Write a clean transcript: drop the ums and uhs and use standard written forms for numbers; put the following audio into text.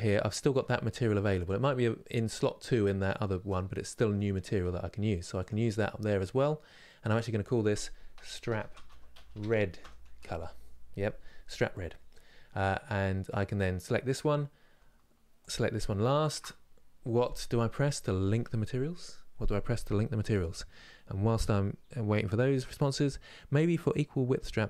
here, I've still got that material available. It might be in slot 2 in that other one, but it's still new material that I can use. So I can use that up there as well. And I'm actually going to call this strap red color. Yep, strap red. And I can then select this one last. What do I press to link the materials? What do I press to link the materials? And whilst I'm waiting for those responses, maybe for equal width straps,